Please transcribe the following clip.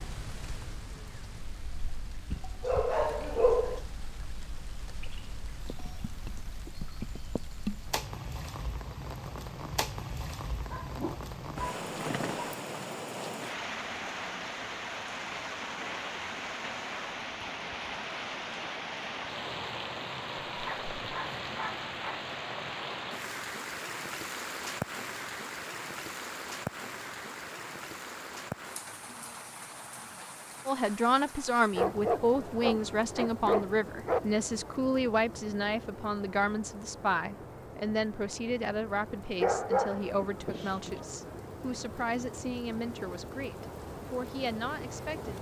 Had drawn up his army with both wings resting upon the river. Nessus coolly wiped his knife upon the garments of the spy, and then proceeded at a rapid pace until he overtook Malchus, whose surprise at seeing a Mentor was great, for he had not expected